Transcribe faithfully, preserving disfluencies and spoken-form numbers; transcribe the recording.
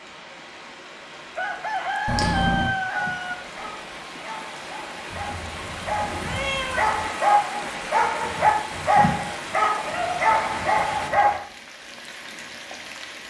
(no speech)